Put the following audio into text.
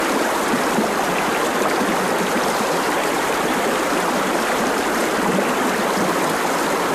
(no speech)